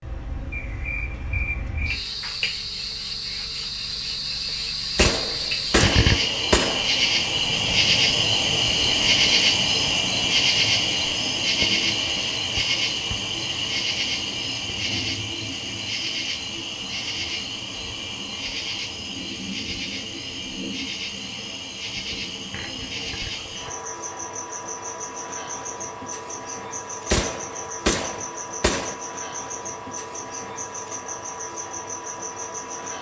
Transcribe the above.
(no speech)